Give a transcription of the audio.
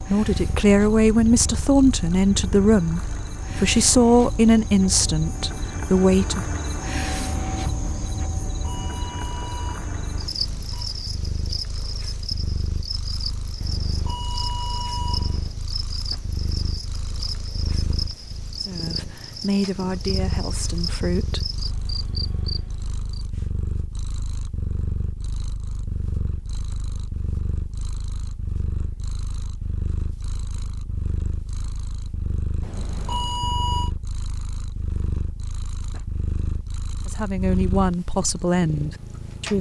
Nor did it clear away when Mr. Thornton entered the room, for she saw in an instant the weight of... made of our dear Helston fruit. As having only one possible end.